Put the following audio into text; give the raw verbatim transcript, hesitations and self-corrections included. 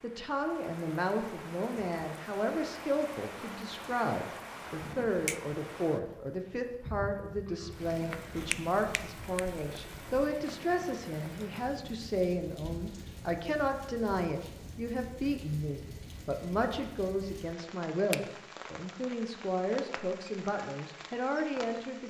The tongue and the mouth of no man, however skillful, could describe the third or the fourth or the fifth part of the display which marked his coronation. Though it distresses him, he has to say and own, I cannot deny it, you have beaten me, but much it goes against my will. Including squires, cooks, and butlers, had already entered the